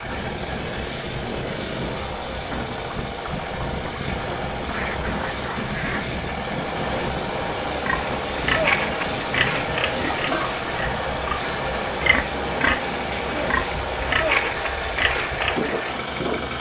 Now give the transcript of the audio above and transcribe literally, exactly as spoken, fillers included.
(no speech)